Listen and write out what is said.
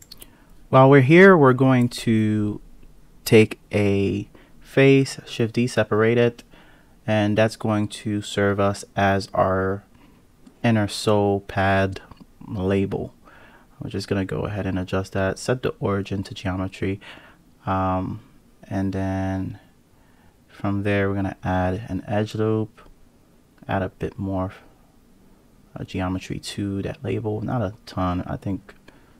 While we're here, we're going to take a face, Shift D, separate it, and that's going to serve us as our inner sole pad label. We're just going to go ahead and adjust that, set the origin to geometry, and then from there we're going to add an edge loop, add a bit more geometry to that label, not a ton. I think